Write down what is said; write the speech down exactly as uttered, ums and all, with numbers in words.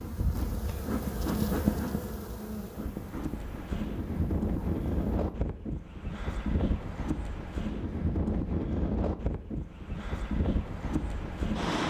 (no speech)